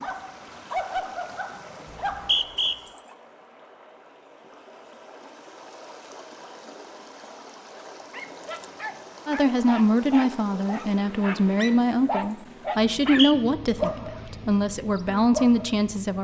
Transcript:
My father has not murdered my father and afterwards married my uncle. I shouldn't know what to think about, unless it were balancing the chances of